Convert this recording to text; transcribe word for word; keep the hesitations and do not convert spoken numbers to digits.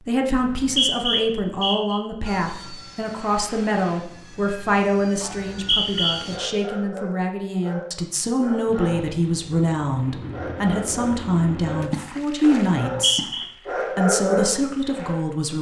They had found pieces of her apron all along the path and across the meadow where Fido and the strange puppy dog had shaken them from Raggedy Ann. Did so nobly that he was renowned, and had sometime down forty knights, and so the circlet of gold was